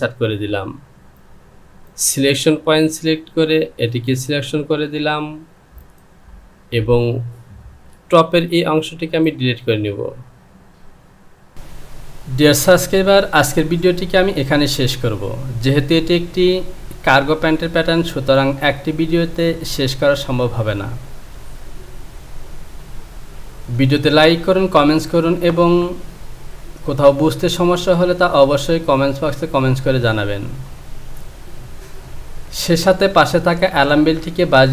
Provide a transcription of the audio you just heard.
Set করে দিলাম। Selection point select করে এটিকে সিলেকশন করে দিলাম এবং টপের এই অংশটিকে আমি ডিলিট করে নেব। ডিয়ার সাবস্ক্রাইবার, আজকের ভিডিওটিকে আমি এখানে শেষ করব। যেহেতু এটি একটি কার্গো প্যান্টের প্যাটার্ন, সুতরাং একটি ভিডিওতে শেষ করা সম্ভব হবে না। ভিডিওতে লাইক করুন, কমেন্টস করুন এবং কোথাও বুঝতে সমস্যা হলে তা অবশ্যই কমেন্টস বক্সে কমেন্টস করে জানাবেন। সে সাথে পাশে থাকা অ্যালার্ম বেলটিকে